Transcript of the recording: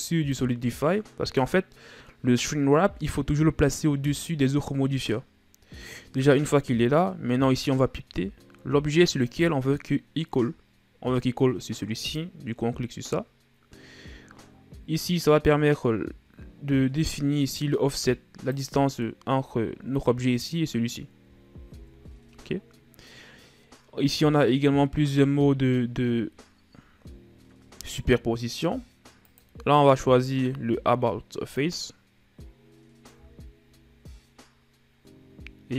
du Solidify, parce qu'en fait, le shrink wrap, il faut toujours le placer au-dessus des autres modifiers. Déjà, une fois qu'il est là, maintenant ici, on va pipeter l'objet sur lequel on veut qu'il colle. On veut qu'il colle sur celui-ci, du coup, on clique sur ça. Ici, ça va permettre de définir ici le offset, la distance entre notre objet ici et celui-ci. Ok. Ici, on a également plusieurs modes de superposition. Là, on va choisir le About Face.